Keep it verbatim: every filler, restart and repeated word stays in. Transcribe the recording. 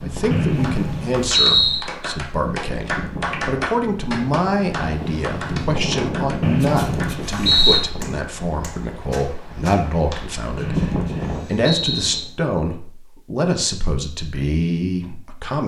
I think that we can answer, said Barbicane, but according to my idea, the question ought not to be put in that form. Nicole, not at all confounded. And as to the stone, let us suppose it to be a comet.